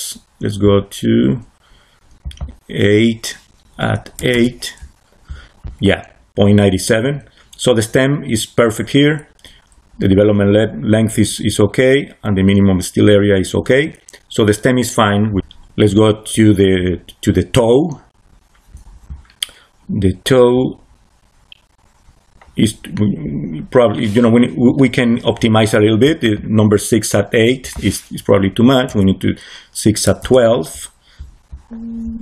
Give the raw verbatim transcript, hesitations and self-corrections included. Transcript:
let's go to eight at eight. Yeah, zero point nine seven. So the stem is perfect here. The development le length is, is okay, and the minimum still area is okay. So the stem is fine. Let's go to the to the toe. The toe is probably, you know, we, we can optimize a little bit. The number six at eight is, is probably too much. We need to six at twelve.